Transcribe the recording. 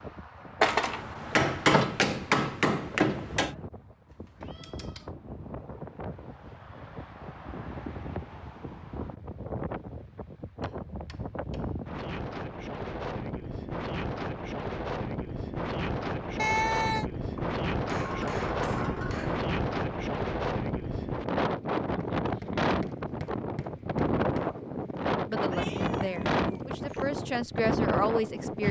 But the lesson is there, which the first transgressor always experienced.